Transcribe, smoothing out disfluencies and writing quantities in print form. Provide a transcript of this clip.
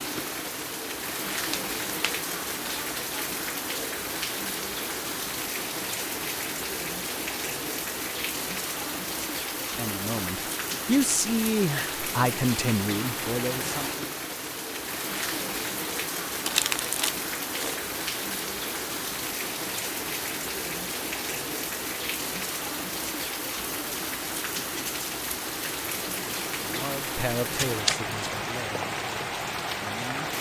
Any moment. You see, I continued, for there was something. Pair of tail signals that